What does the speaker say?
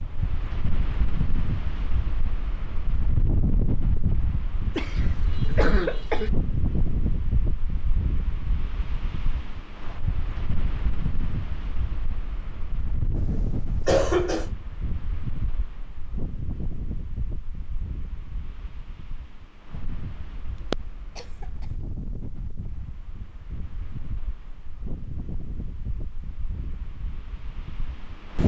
(no speech)